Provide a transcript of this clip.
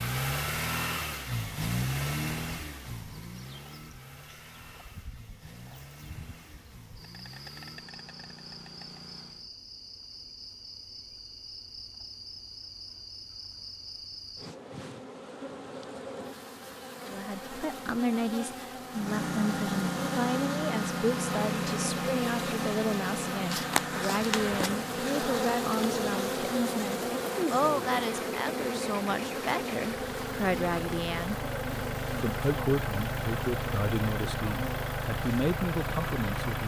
On their 90s and left them for them. Finally, as Boots started to spring after the little mouse again, Raggedy Ann threw her red arms around the kitten's neck. "Oh, that is ever so much better," cried Raggedy Ann. From Pokewood and Pokewood guided modestly, had he made me the compliments of